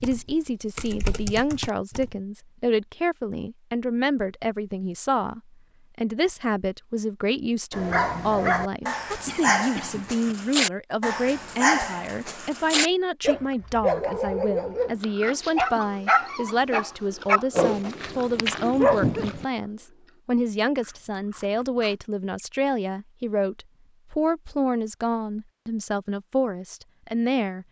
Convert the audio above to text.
It is easy to see that the young Charles Dickens noted carefully and remembered everything he saw, and this habit was of great use to him all his life. What's the use of being ruler of a great empire if I may not treat my dog as I will? As the years went by, his letters to his oldest son told of his own work and plans. When his youngest son sailed away to live in Australia, he wrote, "Poor Plorn is gone, himself in a forest, and there,